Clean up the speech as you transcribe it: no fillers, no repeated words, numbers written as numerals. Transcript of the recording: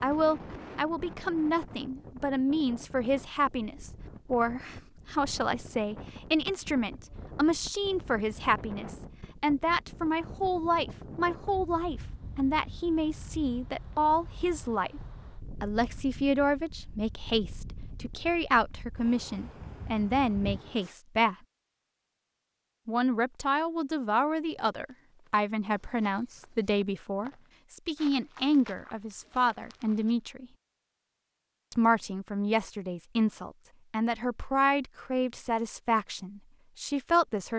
I will become nothing but a means for his happiness, or, how shall I say, an instrument, a machine for his happiness, and that for my whole life, and that he may see that all his life. Alexei Fyodorovich, make haste to carry out her commission, and then make haste back. One reptile will devour the other, Ivan had pronounced the day before, speaking in anger of his father and Dmitri. Smarting from yesterday's insult, and that her pride craved satisfaction, she felt this herself.